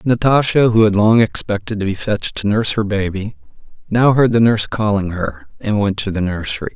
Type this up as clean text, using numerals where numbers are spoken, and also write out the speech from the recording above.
Natasha, who had long expected to be fetched to nurse her baby, now heard the nurse calling her and went to the nursery.